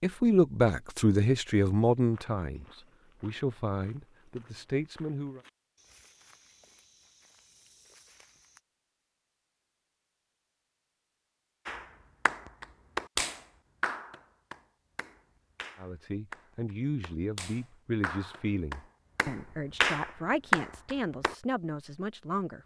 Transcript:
If we look back through the history of modern times, we shall find that the statesmen who and usually of deep religious feeling. And urged that, for I can't stand those snub noses much longer.